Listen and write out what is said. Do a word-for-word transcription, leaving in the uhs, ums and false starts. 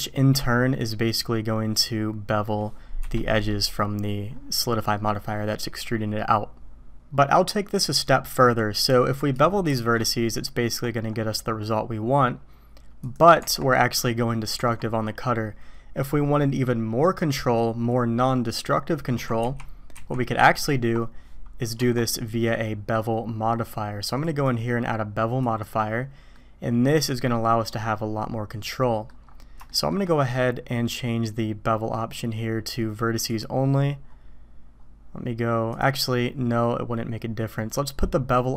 in turn is basically going to bevel the edges from the solidify modifier that's extruding it out. But I'll take this a step further. So if we bevel these vertices, it's basically going to get us the result we want, but we're actually going destructive on the cutter. If we wanted even more control, more non-destructive control, what we could actually do is do this via a bevel modifier. So I'm going to go in here and add a bevel modifier, and this is going to allow us to have a lot more control. So I'm going to go ahead and change the bevel option here to vertices only. Let me go, actually no, it wouldn't make a difference. Let's put the bevel